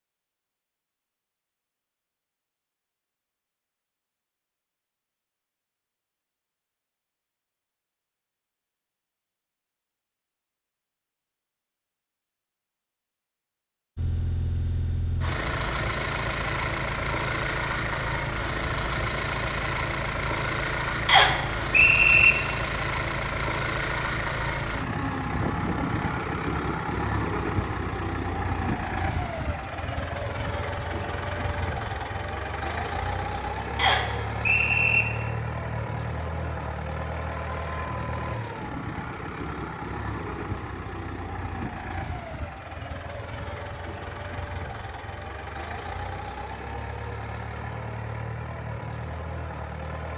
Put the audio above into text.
(no speech)